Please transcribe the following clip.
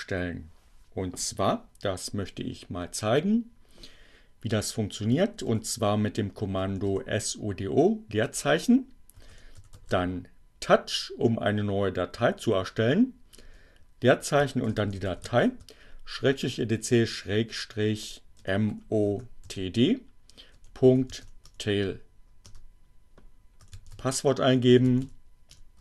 stellen. Und zwar, das möchte ich mal zeigen, wie das funktioniert. Und zwar mit dem Kommando sudo Leerzeichen, dann Touch, um eine neue Datei zu erstellen, Leerzeichen und dann die Datei, /etc/motd.tail. Passwort eingeben